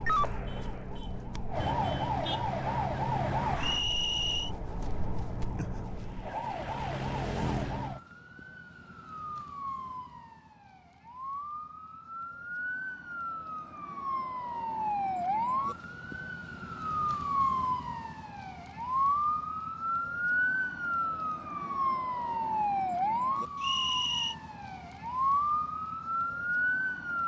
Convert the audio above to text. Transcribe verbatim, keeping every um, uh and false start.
(no speech)